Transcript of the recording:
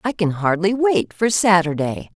I can hardly wait for Saturday.